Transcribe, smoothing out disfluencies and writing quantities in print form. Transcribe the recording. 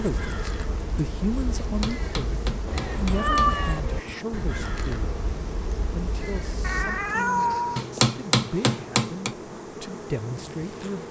The humans on the earth never began to show their superiority until something big happened to demonstrate their